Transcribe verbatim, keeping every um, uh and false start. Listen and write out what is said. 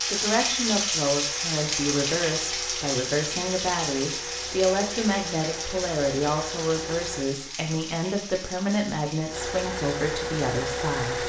The direction of flow of current be reversed. By reversing the battery, the electromagnetic polarity also reverses and the end of the permanent magnet swings over to the other side.